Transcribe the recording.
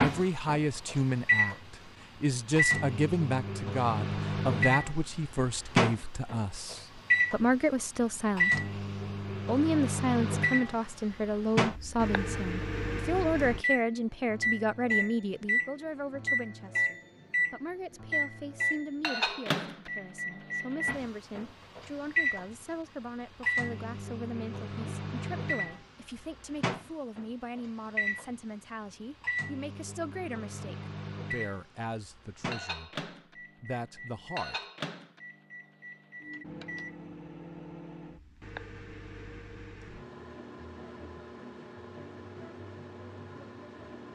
Every highest human act is just a giving back to God of that which he first gave to us. But Margaret was still silent. Only in the silence Clement Austin heard a low, sobbing sound. If you'll order a carriage and pair to be got ready immediately, we'll drive over to Winchester. But Margaret's pale face seemed a mere tear in comparison, so Miss Lamberton drew on her gloves, settled her bonnet before the glass over the mantelpiece, and tripped away. If you think to make a fool of me by any modern sentimentality, you make a still greater mistake. Bear as the treasure that the heart